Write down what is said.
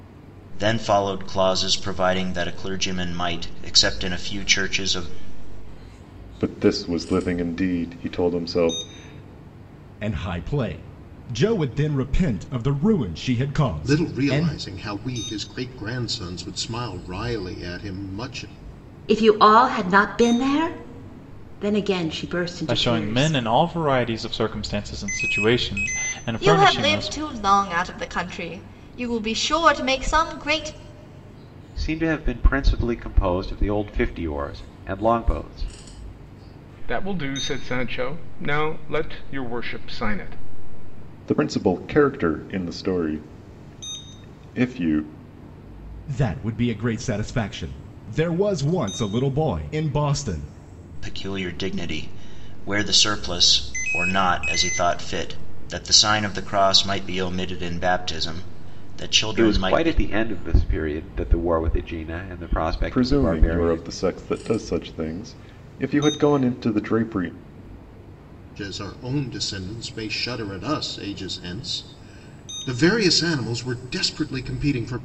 Then followed clauses providing that a clergyman might, except in a few churches of... But this was living indeed, he told himself. And high play. Jo would then repent of the ruin she had caused. Little realizing how we, his great-grandsons, would smile wryly at him much. If you all had not been there? Then again she burst into tears. By showing men in all varieties of circumstances and situations, and furnishing us... You have lived too long out of the country. You will be sure to make some great... Seem to have been principally composed of the old 50-oars and longboats. That will do, said Sancho. Now let your worship sign it. The principal character in the story. If you... That would be a great satisfaction. There was once a little boy in Boston. Peculiar dignity, wear the surplice, or not, as he thought fit, that the sign of the cross might be omitted in baptism, that children might... It was quite at the end of this period that the war with Aegina and the prospect of the barbarian... Presuming you are of the sex that does such things, if you had gone into the drapery... As our own descendants may shudder at us ages hence, the various animals were desperately competing for